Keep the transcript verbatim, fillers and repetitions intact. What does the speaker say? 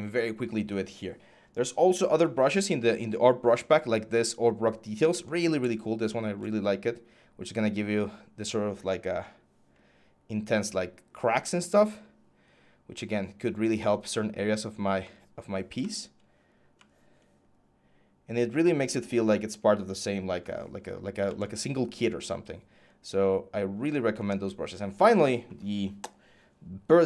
very quickly do it here. There's also other brushes in the in the orb brush pack, like this orb rock details. Really, really cool. This one, I really like it, which is gonna give you this sort of like a intense like cracks and stuff, which again could really help certain areas of my of my piece. And it really makes it feel like it's part of the same, like a like a like a like a single kit or something. So I really recommend those brushes. And finally, the burst